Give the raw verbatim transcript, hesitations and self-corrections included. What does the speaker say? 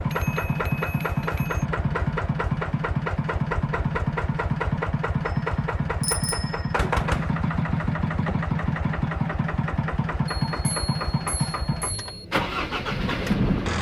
(no speech)